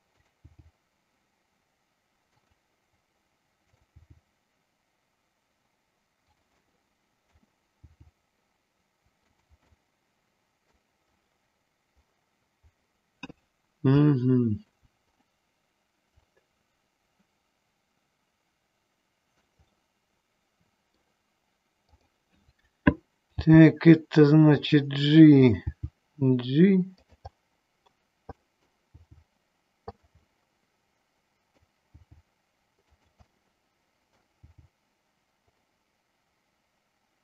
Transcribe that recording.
Mhm. Так, это значит G.